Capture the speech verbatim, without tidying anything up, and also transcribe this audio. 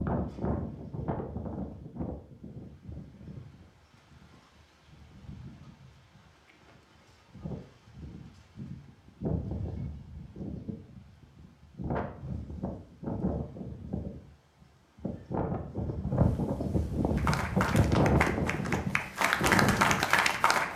(no speech)